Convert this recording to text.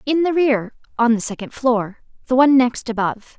In the rear, on the second floor, the one next above.